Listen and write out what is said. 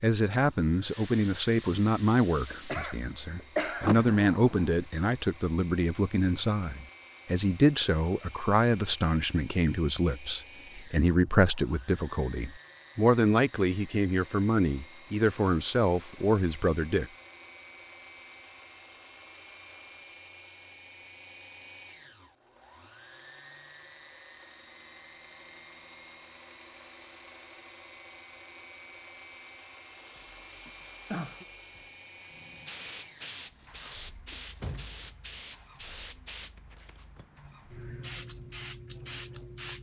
As it happens, opening the safe was not my work, was the answer. Another man opened it, and I took the liberty of looking inside. As he did so, a cry of astonishment came to his lips, and he repressed it with difficulty. More than likely he came here for money, either for himself or his brother Dick.